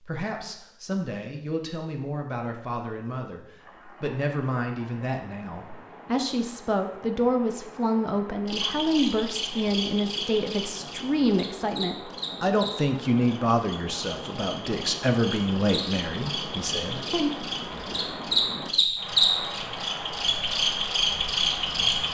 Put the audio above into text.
Perhaps someday you'll tell me more about our father and mother, but never mind even that now." As she spoke, the door was flung open and Helen burst in a state of extreme excitement. "I don't think you need bother yourself about Dick's ever being late, Mary," he said.